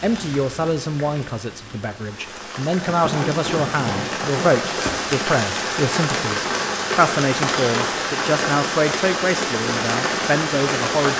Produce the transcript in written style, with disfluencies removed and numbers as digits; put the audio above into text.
Empty your cellars and wine closets of the beverage, and then come out and give us your hand, your vote, your prayers, your sympathies. Fascinating forms that just now swayed so gracefully in the dance bent over the horrid